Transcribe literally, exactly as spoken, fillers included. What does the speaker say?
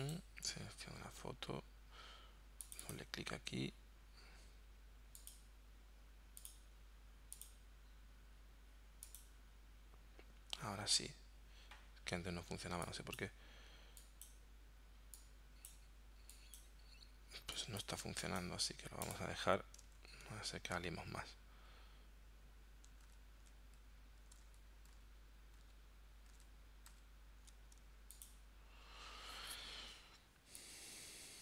Selecciono una foto, doble clic aquí. Ahora sí, que antes no funcionaba, no sé por qué. Pues no está funcionando, así que lo vamos a dejar, no va a ser que aliemos más.